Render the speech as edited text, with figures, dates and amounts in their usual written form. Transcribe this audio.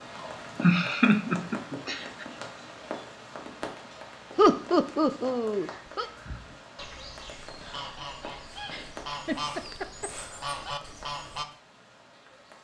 (no speech)